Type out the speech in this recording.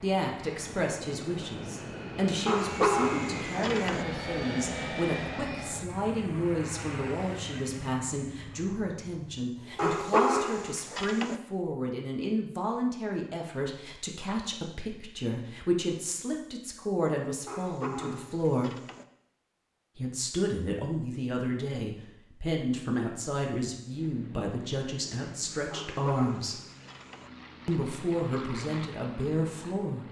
The act expressed his wishes, and she was proceeding to carry out her things when a quick sliding noise from the wall she was passing drew her attention and caused her to spring forward in an involuntary effort to catch a picture which had slipped its cord and was falling to the floor. He had stood in it only the other day, penned from outsiders' view by the judge's outstretched arms. And before her presented a bare floor,